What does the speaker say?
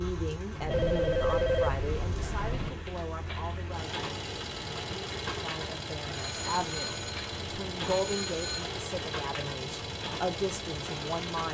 meeting at noon on Friday and decided to blow up all the writings on the east side of Van Ness Avenue, between Golden Gate and Pacific Avenues, a distance of 1 mile.